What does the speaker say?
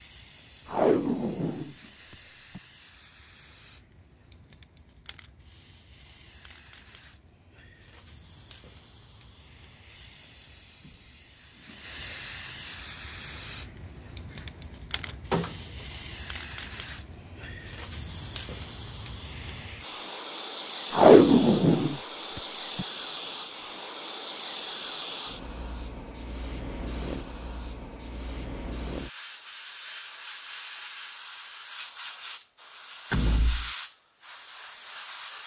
(no speech)